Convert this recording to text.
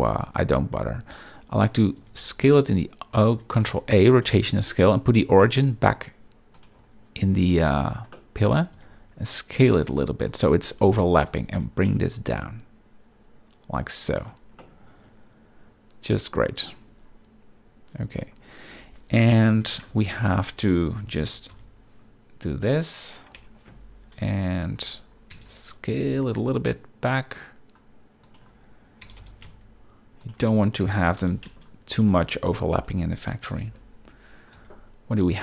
I don't bother. I like to scale it in the Control A, rotation and scale, and put the origin back in the pillar and scale it a little bit so it's overlapping, and bring this down like so. Just great. Okay, and we have to just do this and scale it a little bit back. You don't want to have them too much overlapping in the factory. What do we